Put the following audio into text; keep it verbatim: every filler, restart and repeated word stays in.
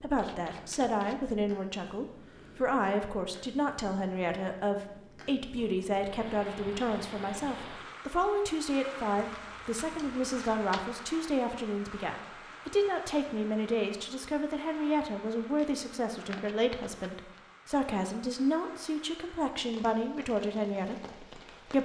"About that," said I, with an inward chuckle, for I, of course, did not tell Henrietta of eight beauties I had kept out of the returns for myself. The following Tuesday at five, the second of Missus Van Raffles' Tuesday afternoons began. It did not take me many days to discover that Henrietta was a worthy successor to her late husband. "Sarcasm does not suit your complexion, Bunny," retorted Henrietta.